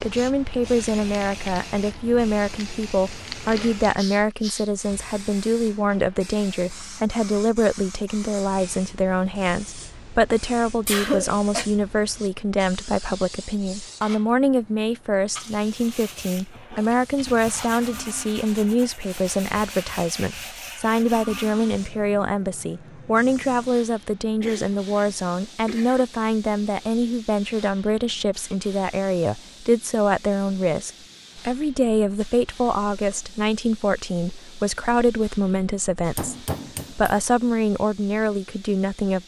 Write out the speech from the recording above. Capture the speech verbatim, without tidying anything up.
The German papers in America and a few American people argued that American citizens had been duly warned of the danger and had deliberately taken their lives into their own hands. But the terrible deed was almost universally condemned by public opinion. On the morning of May first, nineteen fifteen, Americans were astounded to see in the newspapers an advertisement, signed by the German Imperial Embassy, warning travelers of the dangers in the war zone and notifying them that any who ventured on British ships into that area did so at their own risk. Every day of the fateful August nineteen fourteen was crowded with momentous events. But a submarine ordinarily could do nothing of